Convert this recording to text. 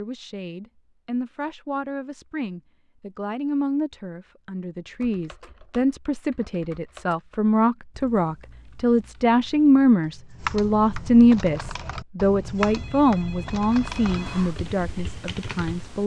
There was shade, and the fresh water of a spring that, gliding among the turf under the trees, thence precipitated itself from rock to rock till its dashing murmurs were lost in the abyss, though its white foam was long seen amid the darkness of the pines below.